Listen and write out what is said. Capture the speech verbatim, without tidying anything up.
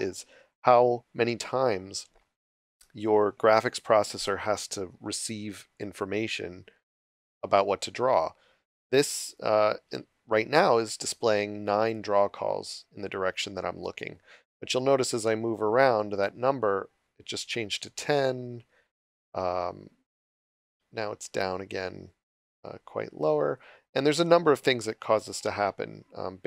is how many times your graphics processor has to receive information about what to draw. This uh, right now is displaying nine draw calls in the direction that I'm looking. But you'll notice as I move around, that number, it just changed to ten. Um, now it's down again, uh, quite lower. And there's a number of things that cause this to happen. Um,